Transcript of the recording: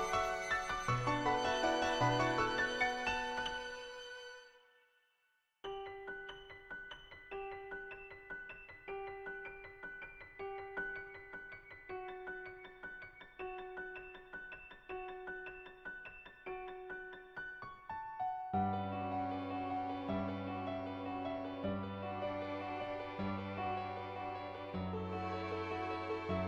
(no speech)